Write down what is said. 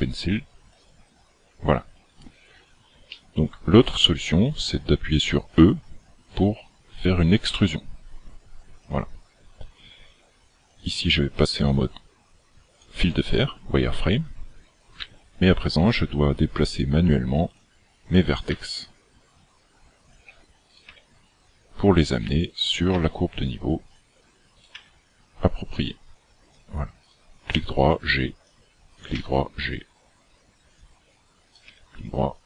Pencil. Voilà. Donc l'autre solution, c'est d'appuyer sur E pour faire une extrusion. Voilà. Ici, je vais passer en mode fil de fer, wireframe. Mais à présent, je dois déplacer manuellement mes vertex pour les amener sur la courbe de niveau appropriée. Voilà. Clic droit, G, clic droit, G, clic droit,